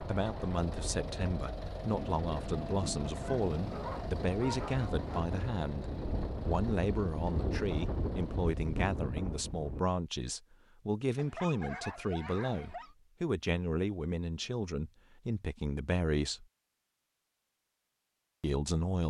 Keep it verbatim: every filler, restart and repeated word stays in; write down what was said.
About the month of September, not long after the blossoms have fallen, the berries are gathered by the hand. One labourer on the tree, employed in gathering the small branches, will give employment to three below, who are generally women and children, in picking the berries. Yields an oil.